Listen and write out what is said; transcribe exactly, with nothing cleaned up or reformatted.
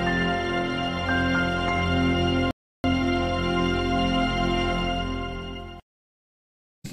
(no speech)